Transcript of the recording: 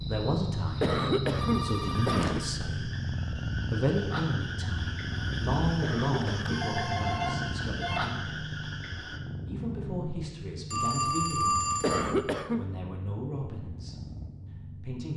There was a time, so the Indians say, a very early time, long before Columbus discovered America, even before histories began to be written, when there were no robins, painting